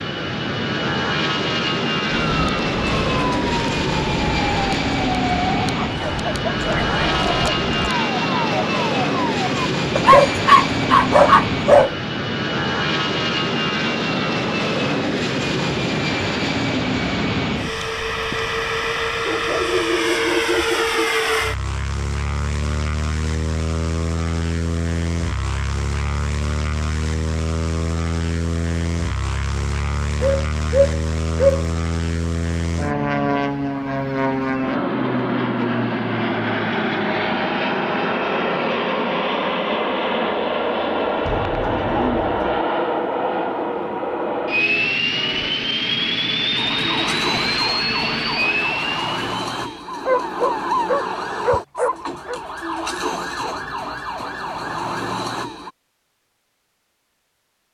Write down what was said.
(no speech)